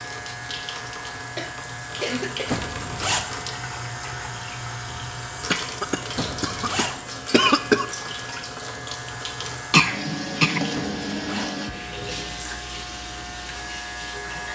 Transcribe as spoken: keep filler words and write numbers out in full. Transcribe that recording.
(no speech)